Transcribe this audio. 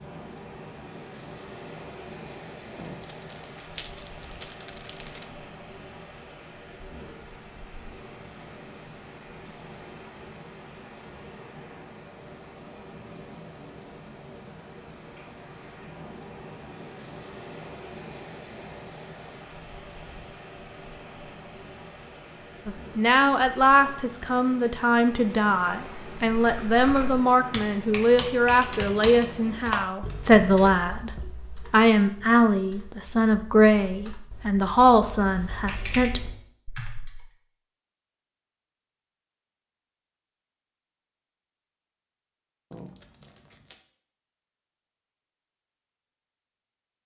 Now at last has come the time to die, and let them of the Markmen who live hereafter lay us in how, said the lad. I am Ali, the son of Gray, and the Hall son hath sent